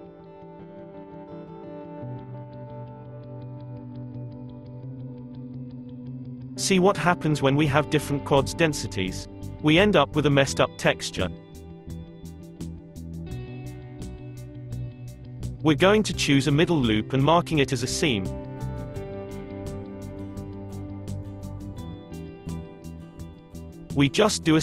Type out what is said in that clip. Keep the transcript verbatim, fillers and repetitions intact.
See what happens when we have different quads densities? We end up with a messed up texture. We're going to choose a middle loop and marking it as a seam. We just do a